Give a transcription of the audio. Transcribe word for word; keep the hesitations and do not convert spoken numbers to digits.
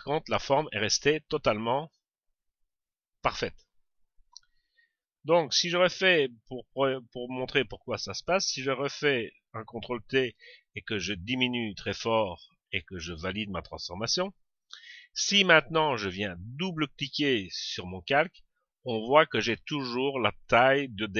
quand la forme est restée totalement parfaite. Donc, si je refais, pour, pour montrer pourquoi ça se passe, si je refais un contrôle T et que je diminue très fort et que je valide ma transformation, si maintenant je viens double-cliquer sur mon calque, on voit que j'ai toujours la taille de